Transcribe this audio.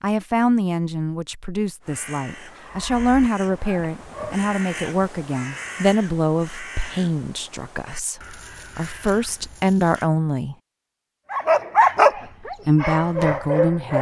I have found the engine which produced this light. I shall learn how to repair it and how to make it work again." Then a blow of pain struck us, our first and our only, and bowed their golden heads.